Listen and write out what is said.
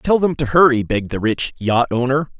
Tell them to hurry, begged the rich yacht owner.